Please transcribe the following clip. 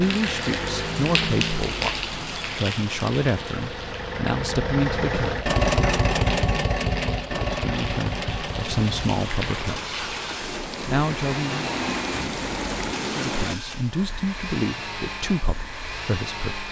English Dukes nor capable one, dragging Charlotte after him, now stepping into the cab of some small public house, now driving away. His appearance induced him to believe it too public for his purpose.